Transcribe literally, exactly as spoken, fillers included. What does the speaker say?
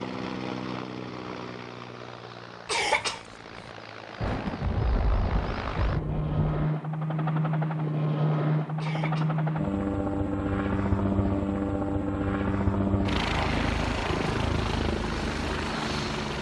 (no speech)